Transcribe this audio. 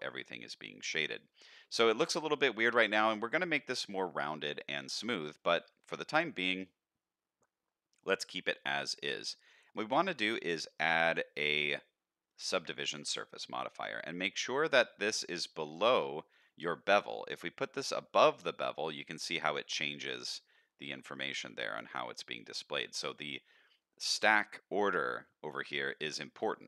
everything is being shaded. So it looks a little bit weird right now, and we're going to make this more rounded and smooth, but for the time being, let's keep it as is. What we want to do is add a subdivision surface modifier and make sure that this is below your bevel. If we put this above the bevel, you can see how it changes the information there on how it's being displayed. So the stack order over here is important.